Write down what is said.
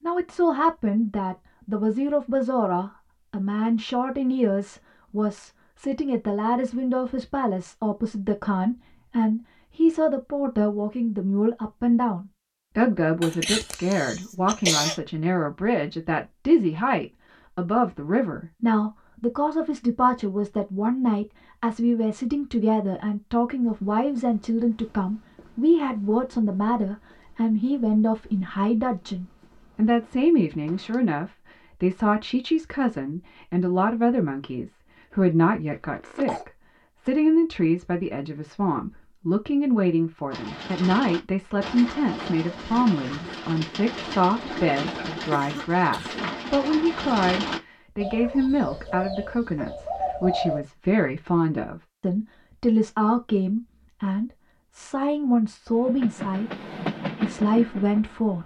Now it so happened that the Wazir of Basora, a man short in years, was sitting at the lattice window of his palace opposite the Khan, and he saw the porter walking the mule up and down. Gub was a bit scared, walking on such a narrow bridge at that dizzy height above the river. Now, the cause of his departure was that one night, as we were sitting together and talking of wives and children to come, we had words on the matter, and he went off in high dudgeon. And that same evening, sure enough, they saw Chi-Chi's cousin and a lot of other monkeys, who had not yet got sick, sitting in the trees by the edge of a swamp, looking and waiting for them. At night they slept in tents made of palm leaves on thick, soft beds of dry grass. But when he cried, they gave him milk out of the coconuts, which he was very fond of. Then, till his hour came, and, sighing one sobbing sigh, his life went forth.